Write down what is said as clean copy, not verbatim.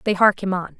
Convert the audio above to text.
They hark him on.